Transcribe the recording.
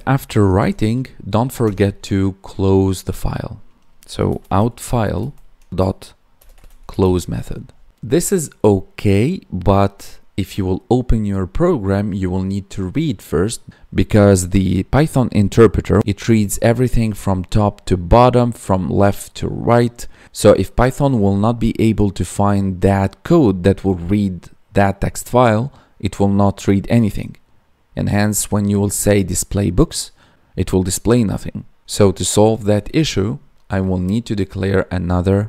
After writing, don't forget to close the file. So outFile.close method. This is okay, but if you will open your program, you will need to read first, because the Python interpreter, it reads everything from top to bottom, from left to right. So if Python will not be able to find that code that will read that text file, it will not read anything. And hence, when you will say display books, it will display nothing. So to solve that issue, I will need to declare another